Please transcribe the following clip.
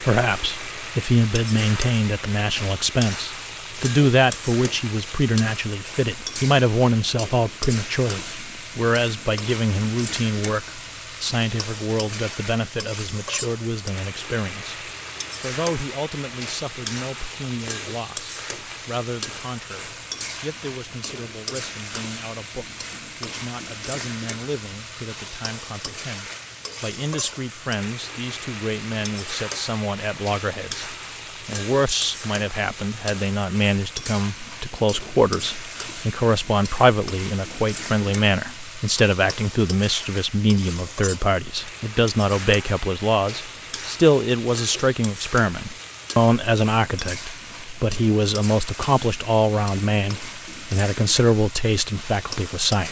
Perhaps, if he had been maintained at the national expense, to do that for which he was preternaturally fitted, he might have worn himself out prematurely, whereas by giving him routine work, the scientific world got the benefit of his matured wisdom and experience. For though he ultimately suffered no pecuniary loss, rather the contrary, yet there was considerable risk in bringing out a book which not a dozen men living could at the time comprehend. By indiscreet friends, these two great men were set somewhat at loggerheads, and worse might have happened had they not managed to come to close quarters and correspond privately in a quite friendly manner, instead of acting through the mischievous medium of third parties. It does not obey Kepler's laws, still it was a striking experiment, known as an architect, but he was a most accomplished all-round man, and had a considerable taste and faculty for science.